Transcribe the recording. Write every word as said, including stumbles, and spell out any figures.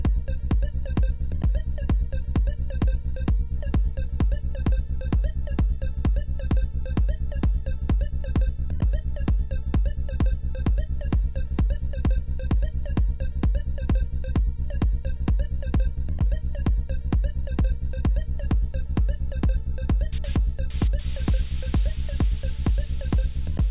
(no speech)